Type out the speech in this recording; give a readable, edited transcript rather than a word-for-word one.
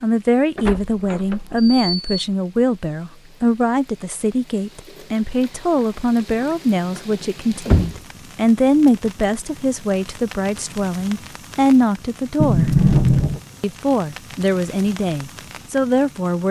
On the very eve of the wedding, a man pushing a wheelbarrow arrived at the city gate and paid toll upon a barrel of nails which it contained, and then made the best of his way to the bride's dwelling and knocked at the door before there was any day. So therefore